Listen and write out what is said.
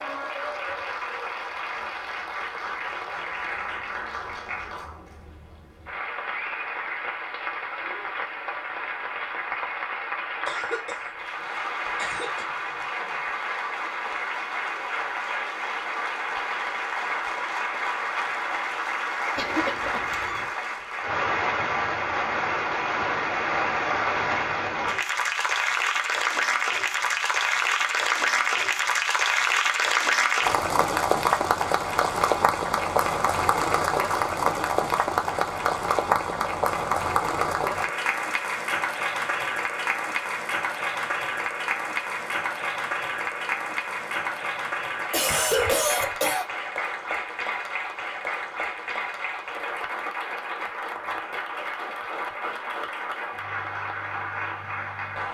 (no speech)